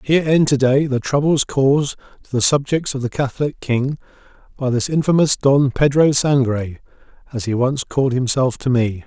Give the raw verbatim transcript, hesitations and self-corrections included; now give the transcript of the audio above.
Here end today the troubles caused to the subjects of the Catholic king by this infamous Don Pedro Sangre, as he once called himself to me.